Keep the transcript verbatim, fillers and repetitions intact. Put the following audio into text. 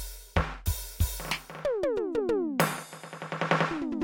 (no speech)